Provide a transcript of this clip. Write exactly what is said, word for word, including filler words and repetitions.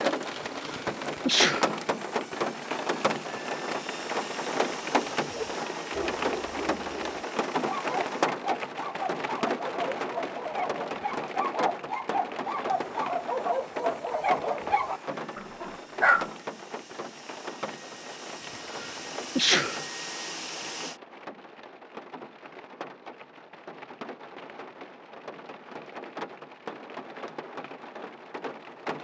(no speech)